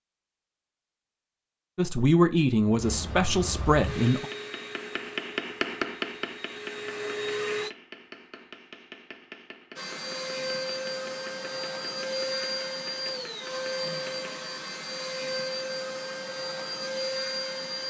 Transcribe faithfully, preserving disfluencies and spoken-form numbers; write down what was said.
Breakfast we were eating was a special spread in